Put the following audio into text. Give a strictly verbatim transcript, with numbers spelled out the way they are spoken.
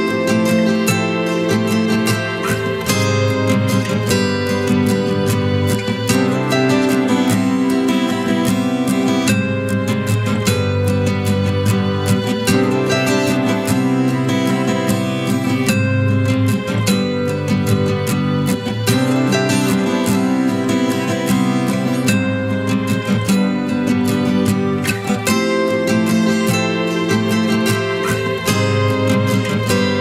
(no speech)